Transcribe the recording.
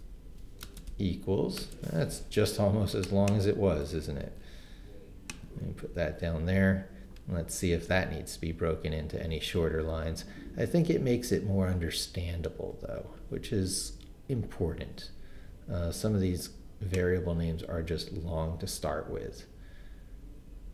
equals, that's just almost as long as it was, isn't it? Let me put that down there. Let's see if that needs to be broken into any shorter lines. I think it makes it more understandable though, which is important. Some of these variable names are just long to start with.